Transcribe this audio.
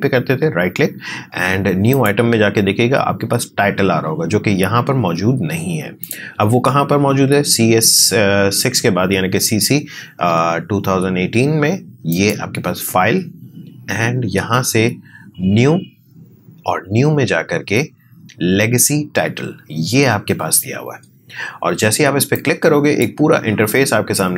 पे करते थे, right click and new item में जाके देखिएगा आपके पास टाइटल आ रहा होगा जो कि यहाँ पर मौजूद नहीं है। अब वो कहाँ पर मौजूद है? CS6 के बाद यानी कि CC 2018 में ये आपके पास फाइल एंड यहाँ से न्यू और न्यू में जाकर के लेगेसी टाइटल ये आपके पास दिया हुआ है। और जैसे ही आप इस पर क्लिक करोगे एक पूरा इंटरफेस आपके सामने